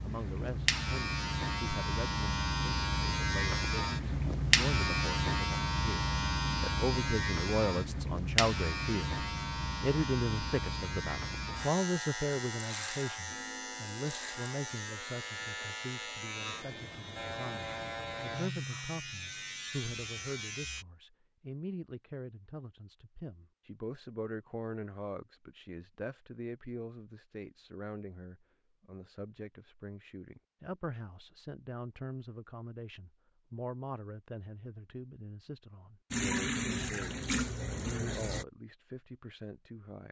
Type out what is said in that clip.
Among the rest, Henry, who had the regiment's infantry at Lower Hedins, joined in the forces of Alençon, but overtaking the royalists on Chalgrave Field, entered into the thickest of the battle. While this affair was in agitation, and lists were making of such as were conceived to be well affected for their design, the servant of Topkins, who had overheard their discourse, immediately carried intelligence to Pym. She boasts about her corn and hogs, but she is deaf to the appeals of the states surrounding her on the subject of spring shooting. The Upper House sent down terms of accommodation more moderate than had hitherto been insisted on. All at least 50% too high.